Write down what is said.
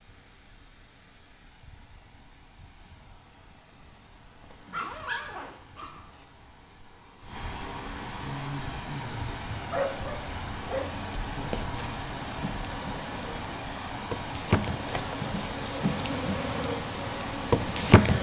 (no speech)